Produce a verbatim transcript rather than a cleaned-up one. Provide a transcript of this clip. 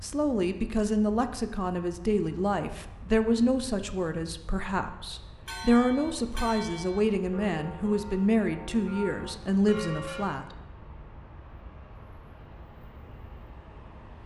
Slowly, because in the lexicon of his daily life, there was no such word as perhaps. There are no surprises awaiting a man who has been married two years and lives in a flat.